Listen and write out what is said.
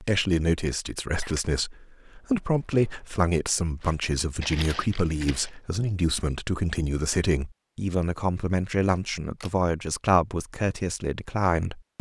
Ashley noticed its restlessness and promptly flung it some bunches of Virginia creeper leaves as an inducement to continue the sitting. Even a complimentary luncheon at the Voyagers' Club was courteously declined.